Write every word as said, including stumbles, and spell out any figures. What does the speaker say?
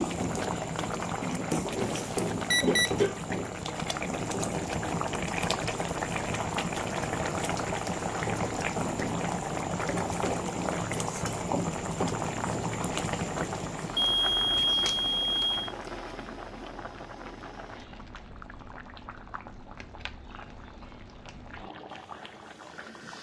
(no speech)